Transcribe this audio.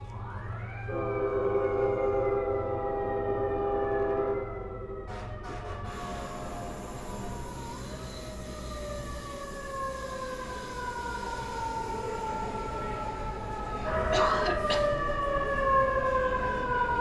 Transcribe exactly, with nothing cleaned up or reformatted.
(no speech)